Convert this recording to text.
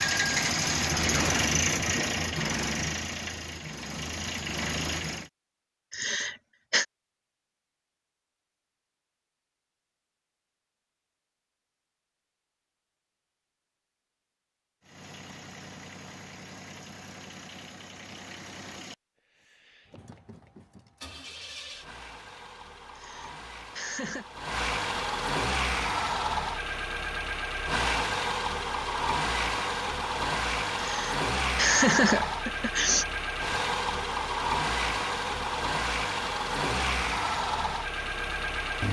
(no speech)